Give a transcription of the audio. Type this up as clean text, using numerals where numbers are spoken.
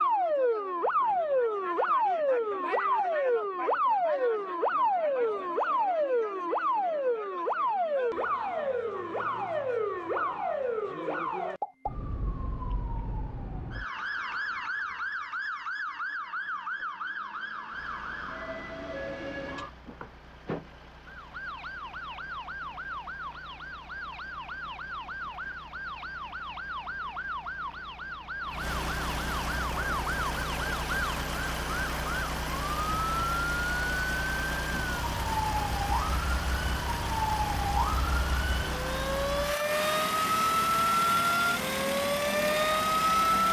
(no speech)